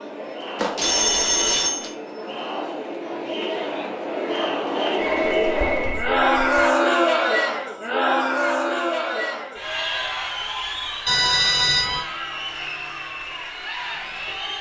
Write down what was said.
(no speech)